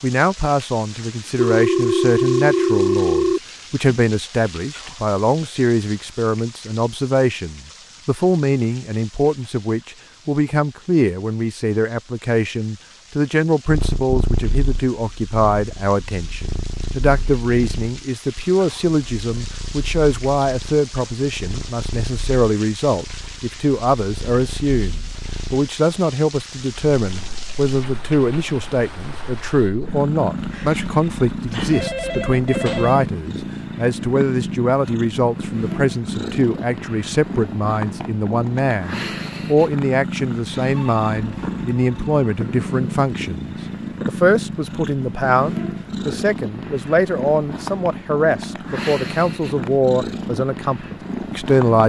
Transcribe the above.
We now pass on to the consideration of certain natural laws, which have been established by a long series of experiments and observations, the full meaning and importance of which will become clear when we see their application to the general principles which have hitherto occupied our attention. Deductive reasoning is the pure syllogism which shows why a third proposition must necessarily result if two others are assumed, but which does not help us to determine whether the two initial statements are true or not. Much conflict exists between different writers as to whether this duality results from the presence of two actually separate minds in the one man, or in the action of the same mind in the employment of different functions. The first was put in the pound, the second was later on somewhat harassed before the councils of war as an accomplice. Externalized